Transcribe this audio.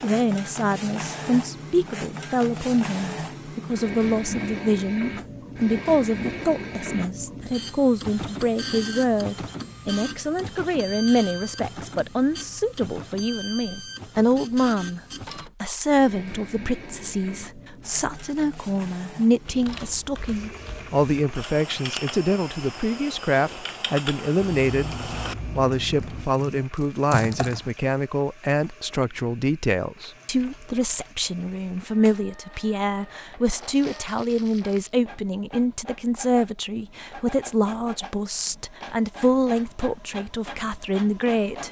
Then a sadness unspeakable fell upon him, because of the loss of the vision, and because of the thoughtlessness that had caused him to break his word. "An excellent career in many respects, but unsuitable for you and me." An old man, a servant of the princess's, sat in a corner knitting a stocking. All the imperfections incidental to the previous craft had been eliminated, while the ship followed improved lines in its mechanical and structural details. To the reception room, familiar to Pierre, with 2 Italian windows opening into the conservatory, with its large bust and full-length portrait of Catherine the Great.